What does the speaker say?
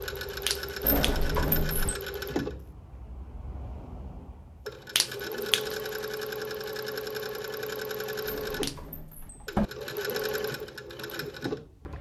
(no speech)